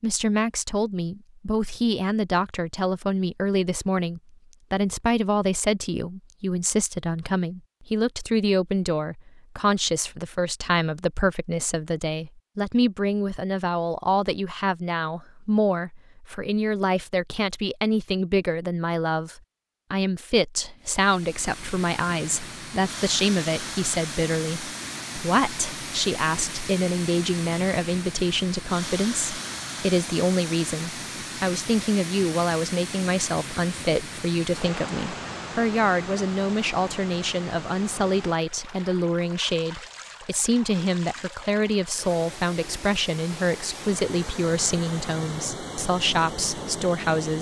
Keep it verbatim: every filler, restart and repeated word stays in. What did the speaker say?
Mister Max told me, both he and the doctor telephoned me early this morning, that in spite of all they said to you, you insisted on coming. He looked through the open door, conscious for the first time of the perfectness of the day. Let me bring with an avowal all that you have now, more, for in your life there can't be anything bigger than my love. I am fit, sound except for my eyes. That's the shame of it, he said bitterly. What? She asked in an engaging manner of invitation to confidence. It is the only reason. I was thinking of you while I was making myself unfit for you to think of me. Her yard was a gnomish alternation of unsullied light and alluring shade. It seemed to him that her clarity of soul found expression in her exquisitely pure singing tones. Saw shops, storehouses,